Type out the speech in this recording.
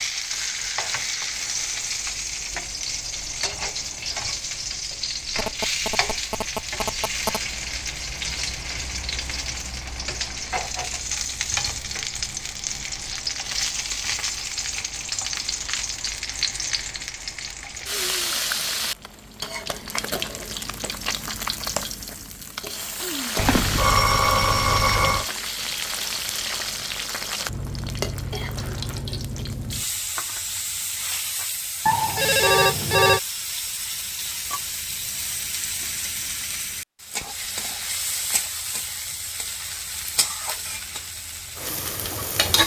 (no speech)